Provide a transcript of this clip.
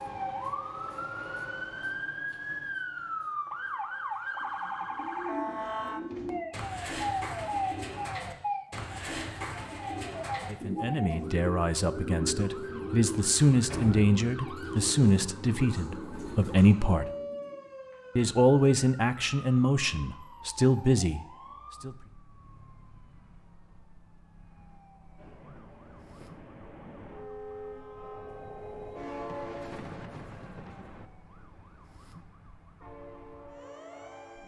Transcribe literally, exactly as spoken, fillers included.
If an enemy dare rise up against it, it is the soonest endangered, the soonest defeated, of any part. It is always in action and motion, still busy, still...